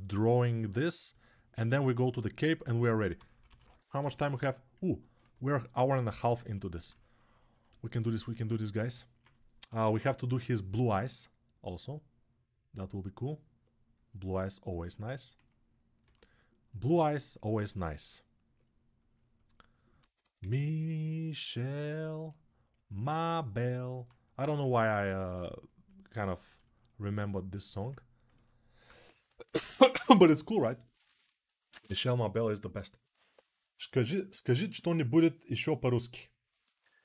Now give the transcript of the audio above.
drawing this, and then we go to the cape and we are ready. How much time we have? Ooh, we're an hour and a half into this. We can do this, guys. We have to do his blue eyes also. That will be cool. Blue eyes, always nice. Blue eyes, always nice. Michelle, ma belle. I don't know why I kind of remembered this song. But it's cool, right? Michelle, ma belle is the best. Скажи что-нибудь еще по-русски.